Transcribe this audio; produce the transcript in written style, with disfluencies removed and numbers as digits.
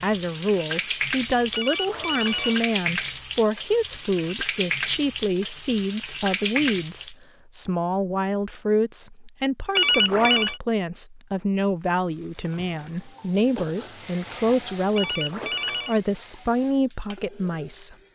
As a rule, he does little harm to man, for his food is chiefly seeds of weeds, small wild fruits, and parts of wild plants of no value to man. Neighbors and close relatives are the spiny pocket mice.